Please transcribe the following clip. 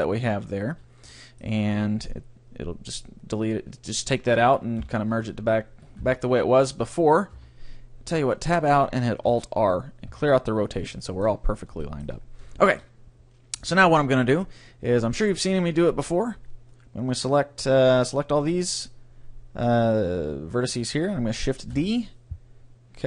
that we have there, and it'll just delete it, just take that out and kind of merge it to back the way it was before. Tell you what, tab out and hit Alt-R and clear out the rotation so we're all perfectly lined up. Okay, so now what I'm going to do is, I'm sure you've seen me do it before. I'm going to select all these vertices here. I'm going to Shift D.